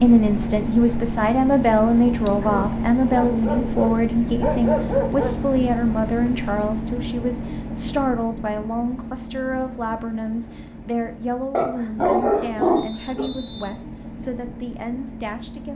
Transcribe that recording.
In an instant he was beside Amabel, and they drove off, Amabel leaning forward and gazing wistfully at her mother and Charles, till she was startled by a long cluster of laburnums, their yellow bloom hanging down and heavy with wet, so that the ends dashed against